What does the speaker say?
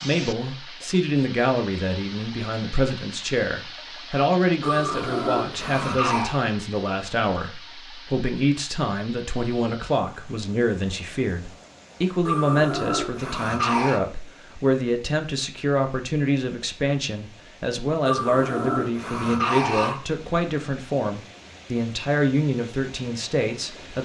Mabel, seated in the gallery that evening behind the president's chair, had already glanced at her watch half a dozen times in the last hour, hoping each time that 21 o'clock was nearer than she feared. Equally momentous were the times in Europe, where the attempt to secure opportunities of expansion, as well as larger liberty for the individual, took quite different form. The entire Union of 13 states,